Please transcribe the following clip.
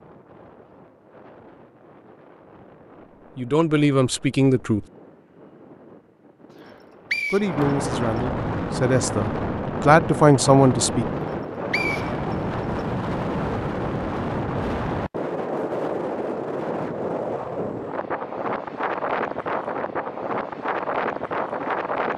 You don't believe I'm speaking the truth. Good evening, Mrs. Randall, said Esther, glad to find someone to speak.